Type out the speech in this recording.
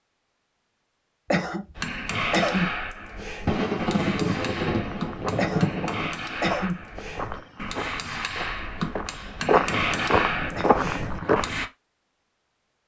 (no speech)